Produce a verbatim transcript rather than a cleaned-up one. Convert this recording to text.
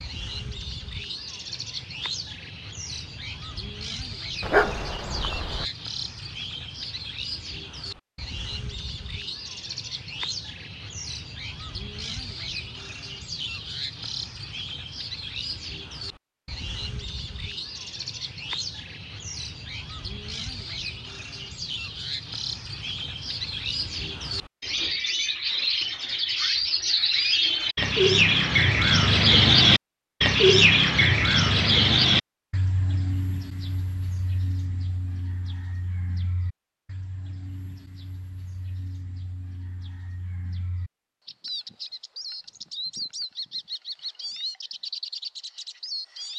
(no speech)